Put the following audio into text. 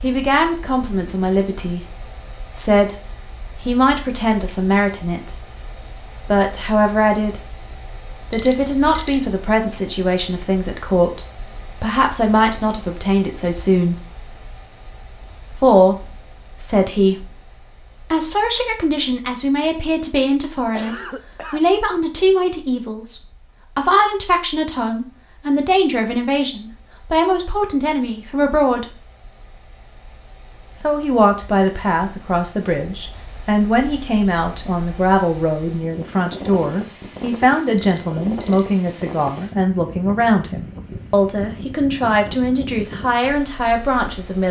He began with compliments on my liberty; said, he might pretend to some merit in it; but, however, added, that if it had not been for the present situation of things at court, perhaps I might not have obtained it so soon. "For," said he, "as flourishing a condition as we may appear to be in to foreigners, we labour under two mighty evils: a violent faction at home, and the danger of an invasion, by a most potent enemy, from abroad." So he walked by the path across the bridge, and when he came out on the gravel road near the front door, he found a gentleman smoking a cigar and looking around him. He contrived to introduce higher and higher branches of